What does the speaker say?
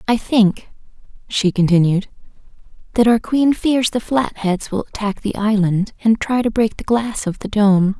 I think, she continued, that our queen fears the Flatheads will attack the island and try to break the glass of the dome.